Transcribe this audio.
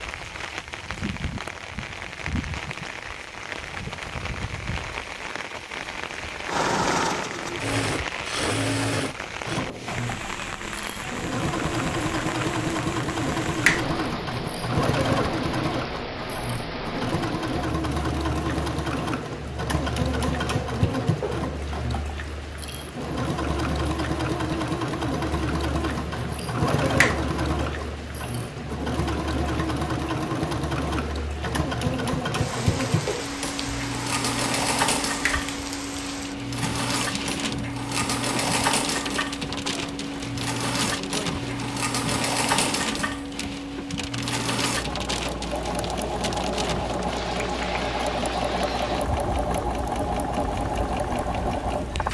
(no speech)